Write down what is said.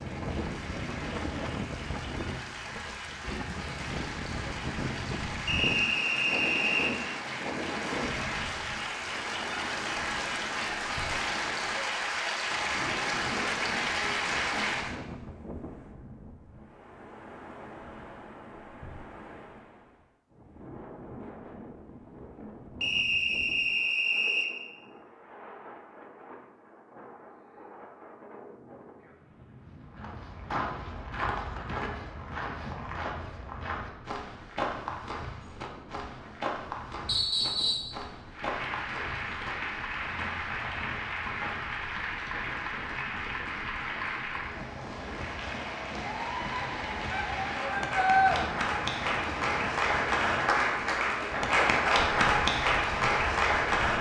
(no speech)